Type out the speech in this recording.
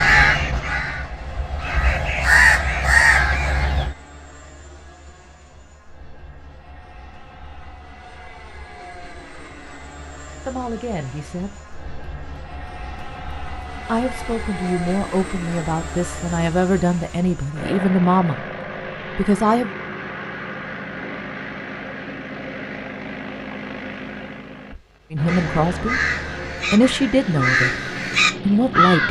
Them all again, he said. I have spoken to you more openly about this than I have ever done to anybody, even to Mama, because I have... him and Crosby? And if she did know of it, in what light